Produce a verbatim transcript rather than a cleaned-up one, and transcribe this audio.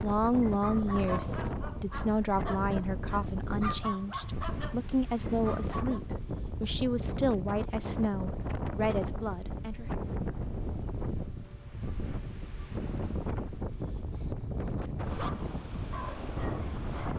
Long, long years did Snowdrop lie in her coffin unchanged, looking as though asleep, for she was still white as snow, red as blood, and her hair